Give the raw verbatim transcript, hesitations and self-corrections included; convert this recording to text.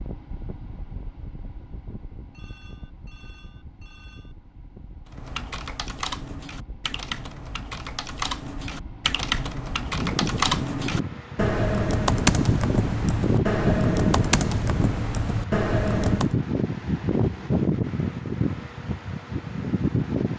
(no speech)